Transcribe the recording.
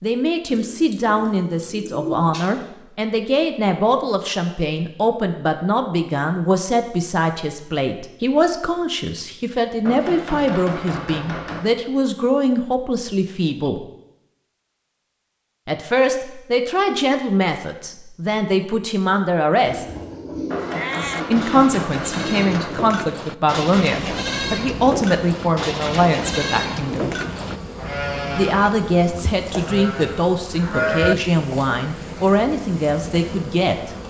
They made him sit down in the seat of honor, and again a bottle of champagne, opened but not begun, was set beside his plate. He was conscious, he felt in every fiber of his being, that he was growing hopelessly feeble. At first they tried gentle methods, then they put him under arrest. In consequence, he came into conflict with Babylonia, but he ultimately formed an alliance with that kingdom. The other guests had to drink the toast in Caucasian wine or anything else they could get.